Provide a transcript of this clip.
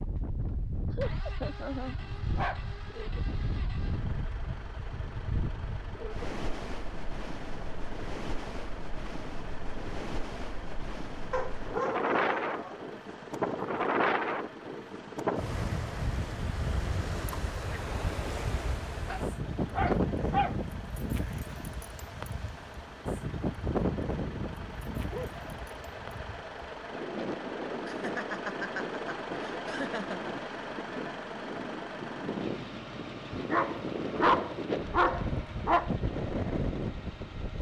(no speech)